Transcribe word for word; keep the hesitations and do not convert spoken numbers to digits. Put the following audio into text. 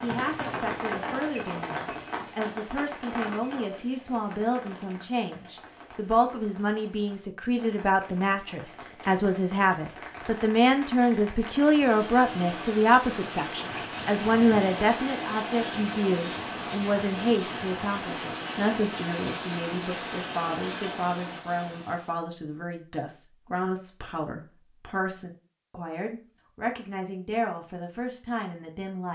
He half expected a further danger, as the purse contained only a few small bills and some change, the bulk of his money being secreted about the mattress, as was his habit. But the man turned with peculiar abruptness to the opposite section, as one who had a definite object in view and was in haste to accomplish it. Not this generation, maybe, but their fathers. Their fathers ground our fathers to the very dust. Ground us to powder. Parson?" he inquired, recognizing Darrell for the first time in the dim light.